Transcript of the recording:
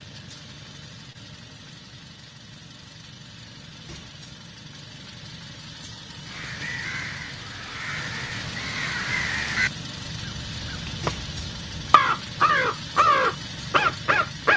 (no speech)